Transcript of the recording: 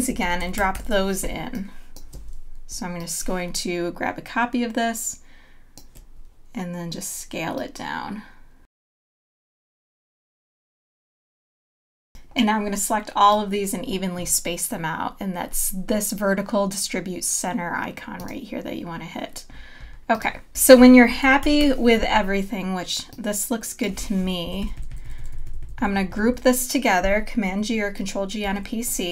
again and drop those in. So I'm just going to grab a copy of this and then just scale it down. And now I'm going to select all of these and evenly space them out. And that's this vertical distribute center icon right here that you want to hit. Okay, so when you're happy with everything, which this looks good to me, I'm going to group this together, Command G or Control G on a PC.